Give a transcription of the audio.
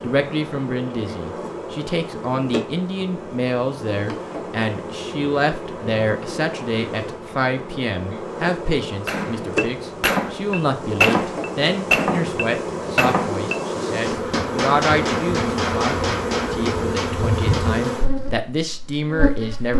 directly from Brindisi. She takes on the Indian mails there, and she left there Saturday at 5 p.m. Have patience, Mr. Fix. She will not be late. Then, in her soft voice, she said, "What ought I to do, Mr. Clark?" for the 20th time, that this steamer is never